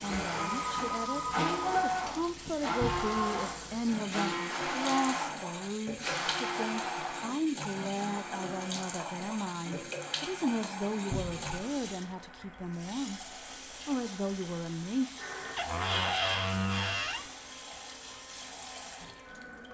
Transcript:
And then she added, it's comfortable to me if any of them are cross or rude to think I'm glad I will know that they're mine. It isn't as though you were a bird and had to keep them warm, or as though you were a mink.